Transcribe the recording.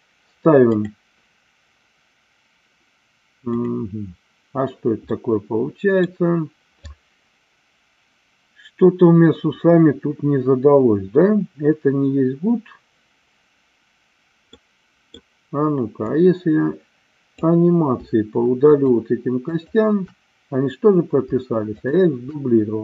ставим. А что это такое получается? Что-то у меня с усами тут не задалось, да? Это не есть good. А ну-ка, а если я анимации поудалю вот этим костям, они что же прописались, а я их сдублировал.